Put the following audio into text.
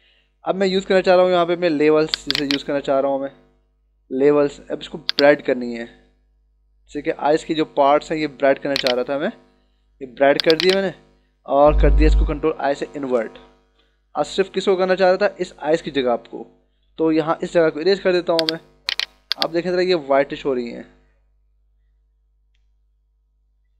अब मैं यूज़ करना चाह रहा हूँ यहाँ पे मैं लेवल्स, जैसे यूज़ करना चाह रहा हूँ मैं लेवल्स। अब इसको ब्राइट करनी है, जैसे कि आइस की जो पार्ट्स हैं ये ब्राइट करना चाह रहा था मैं, ये ब्राइट कर दिया मैंने और कर दिया इसको कंट्रोल आई से इन्वर्ट। आज सिर्फ किसको करना चाह रहा था, इस आइस की जगह को, तो यहाँ इस जगह को इरेज कर देता हूँ मैं। आप देखें जरा ये वाइटिश हो रही हैं,